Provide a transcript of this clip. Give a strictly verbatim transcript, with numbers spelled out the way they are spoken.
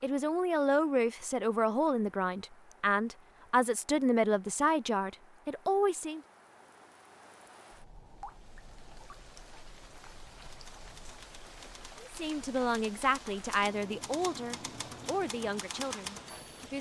It was only a low roof set over a hole in the ground, and, as it stood in the middle of the side yard, it always seemed... seemed to belong exactly to either the older or the younger children.